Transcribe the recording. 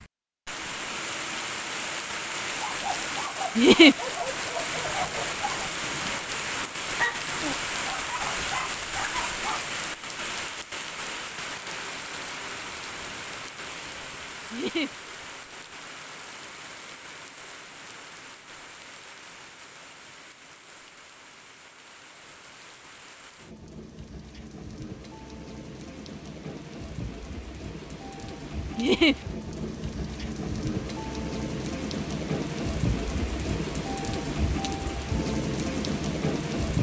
(no speech)